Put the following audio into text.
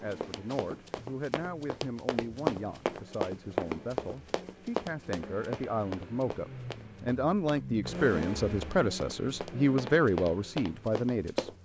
As for de Noort, who had now with him only one yacht besides his own vessel, he cast anchor at the island of Mocha, and unlike the experience of his predecessors, he was very well received by the natives.